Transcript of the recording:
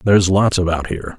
There's lots of out here.